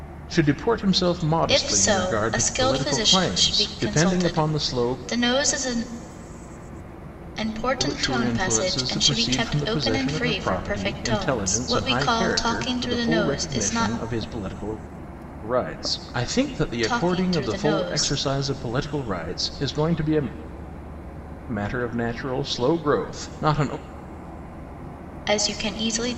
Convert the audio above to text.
should deport himself modestly in regard to political claims, depending upon the slope. The nose is an important tone passage and should be kept open and free for perfect tones. What we call talking through the nose is not of his political rights. I think that the according of the full exercise of political rights is going to be a matter of natural, slow growth, not an... As you can easily